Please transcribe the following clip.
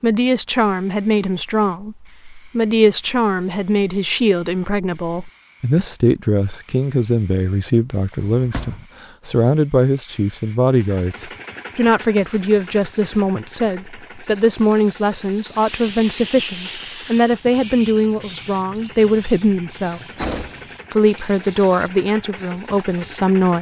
Medea's charm had made him strong. Medea's charm had made his shield impregnable. In this state dress, King Kazembe received Dr. Livingstone, surrounded by his chiefs and bodyguards. Do not forget what you have just this moment said, that this morning's lessons ought to have been sufficient, and that if they had been doing what was wrong, they would have hidden themselves. Philippe heard the door of the anteroom open with some noise.